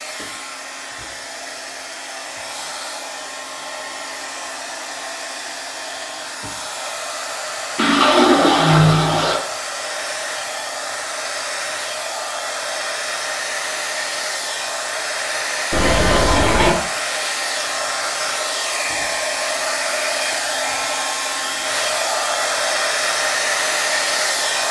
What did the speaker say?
(no speech)